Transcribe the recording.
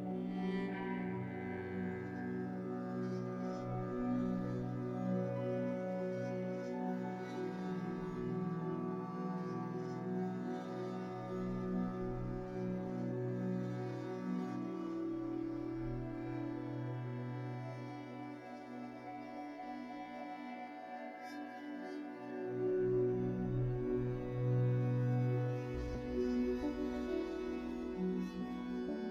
(no speech)